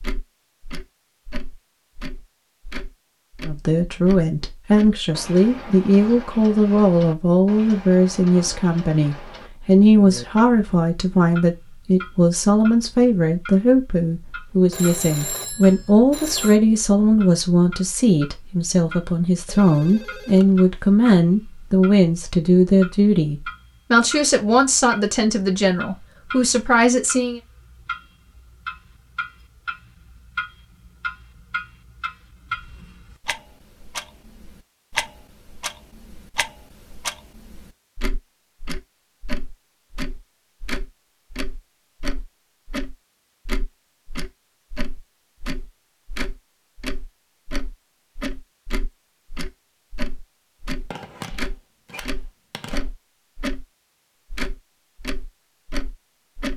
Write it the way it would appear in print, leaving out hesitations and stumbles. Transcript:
of the truant. Anxiously, the eagle called the roll of all the birds in his company, and he was horrified to find that it was Solomon's favorite, the hoopoe, who was missing. When all was ready, Solomon was wont to seat himself upon his throne and would command the winds to do their duty. Malchus at once sought the tent of the general, who was surprised at seeing